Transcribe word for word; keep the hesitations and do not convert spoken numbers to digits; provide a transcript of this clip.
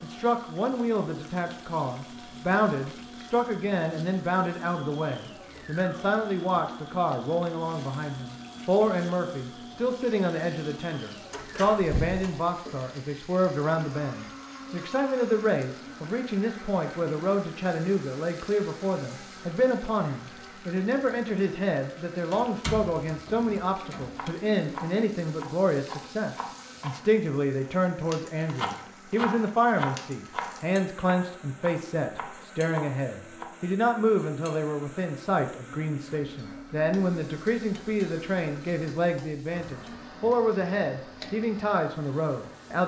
struck one wheel of the detached car, bounded, struck again, and then bounded out of the way. The men silently watched the car rolling along behind him. Fuller and Murphy, still sitting on the edge of the tender, saw the abandoned boxcar as they swerved around the bend. The excitement of the race, of reaching this point where the road to Chattanooga lay clear before them, had been upon him. It had never entered his head that their long struggle against so many obstacles could end in anything but glorious success. Instinctively they turned towards Andrew. He was in the fireman's seat, hands clenched and face set, staring ahead. He did not move until they were within sight of Green Station. Then, when the decreasing speed of the train gave his legs the advantage, Fuller was ahead, heaving ties from the road.